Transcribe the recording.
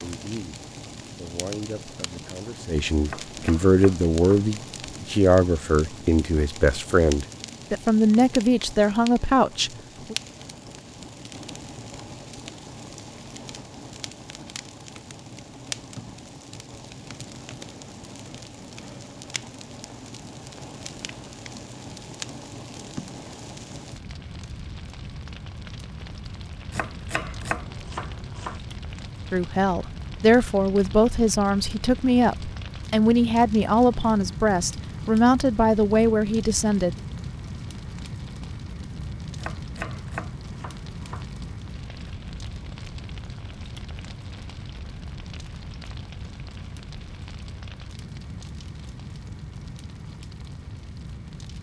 Indeed, the wind-up of the conversation converted the worthy geographer into his best friend. That from the neck of each there hung a pouch. Through hell. Therefore, with both his arms he took me up, and when he had me all upon his breast, remounted by the way where he descended.